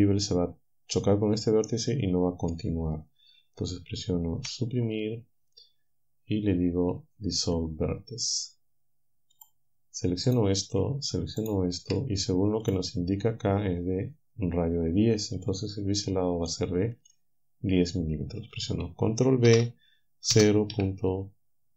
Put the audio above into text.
nivel se va a chocar con este vértice y no va a continuar. Entonces presiono suprimir y le digo dissolve vertex. Selecciono esto y según lo que nos indica acá es de un radio de 10. Entonces el biselado va a ser de 10 milímetros. Presiono control B, 0.10